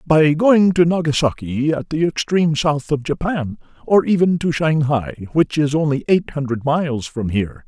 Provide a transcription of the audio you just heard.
by going to Nagasaki at the extreme south of Japan, or even to Shanghai, which is only 800 miles from here.